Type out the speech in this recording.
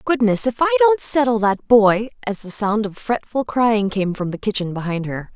Goodness, if I don't settle that boy, as the sound of fretful crying came from the kitchen behind her.